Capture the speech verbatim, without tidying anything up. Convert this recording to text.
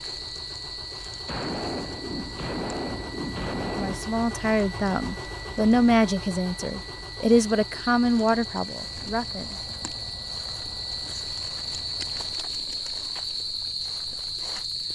My small, tired thumb, but no magic has answered. It is but a common water pebble, roughened.